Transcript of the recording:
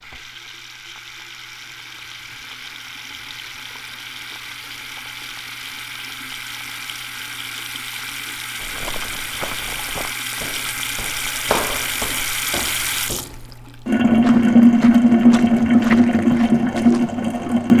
(no speech)